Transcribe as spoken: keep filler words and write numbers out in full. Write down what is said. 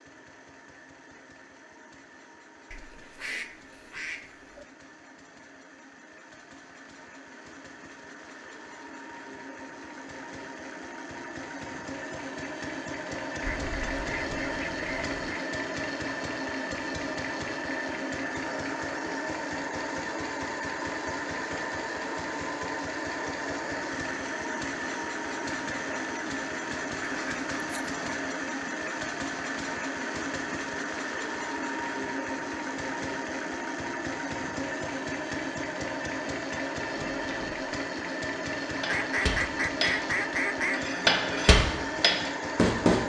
(no speech)